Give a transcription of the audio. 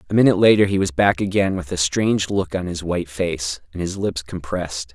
A minute later, he was back again with a strange look on his white face and his lips compressed.